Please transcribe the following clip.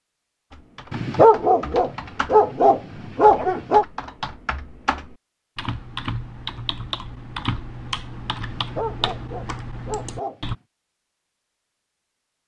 (no speech)